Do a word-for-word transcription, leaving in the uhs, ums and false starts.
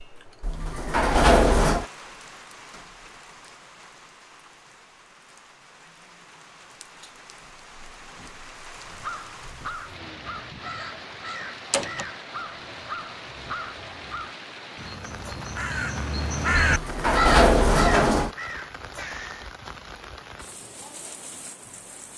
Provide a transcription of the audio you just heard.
(no speech)